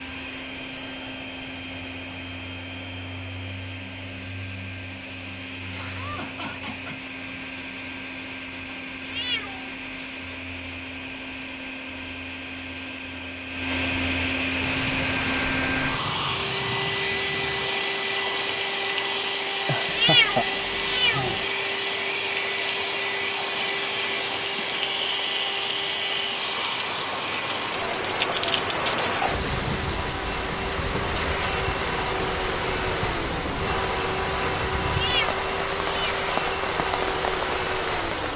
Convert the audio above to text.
(no speech)